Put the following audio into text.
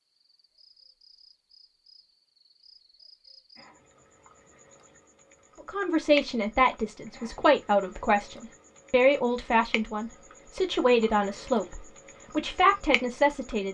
A conversation at that distance was quite out of the question. Very old-fashioned one, situated on a slope, which fact had necessitated